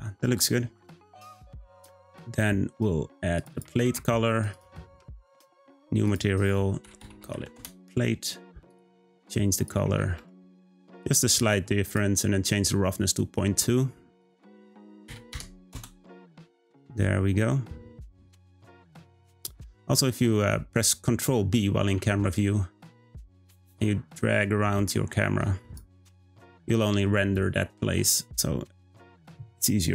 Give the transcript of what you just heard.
That looks good. Then we'll add the plate color, new material, call it plate, change the color, just a slight difference, and then change the roughness to 0.2. There we go. Also, if you press Ctrl B while in camera view and you drag around your camera, you'll only render that place, so it's easier.